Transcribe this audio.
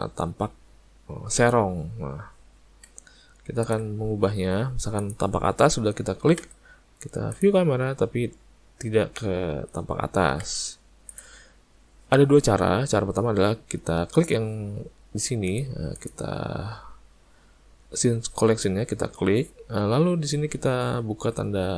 tampak serong. Nah, kita akan mengubahnya. Misalkan tampak atas sudah kita klik, kita view kamera tapi tidak ke tampak atas. Ada dua cara. Cara pertama adalah kita klik yang di sini, kita scene collection-nya kita klik, lalu di sini kita buka tanda